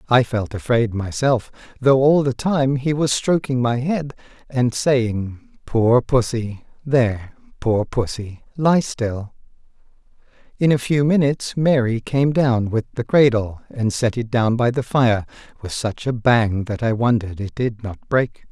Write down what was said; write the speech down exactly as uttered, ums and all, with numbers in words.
I felt afraid myself, though all the time he was stroking my head and saying, "Poor pussy, there, poor pussy, lie still." In a few minutes Mary came down with the cradle and set it down by the fire with such a bang that I wondered it did not break.